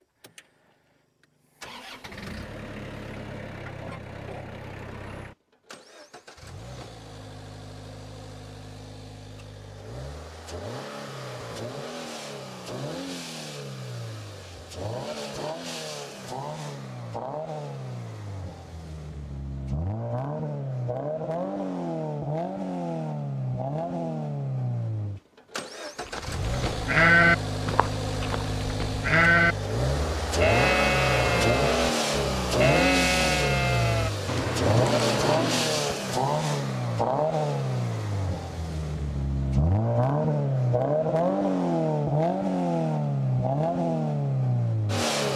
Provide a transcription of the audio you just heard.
(no speech)